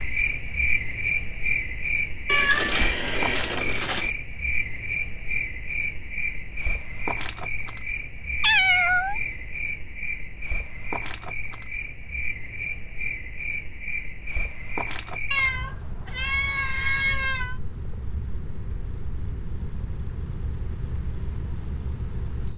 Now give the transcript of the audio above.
(no speech)